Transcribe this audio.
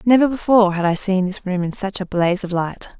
Never before had I seen this room in such a blaze of light.